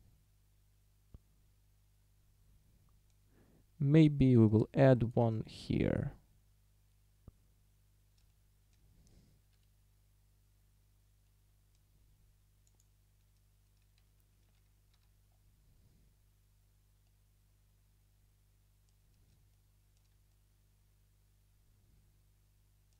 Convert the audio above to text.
Maybe we will add one here.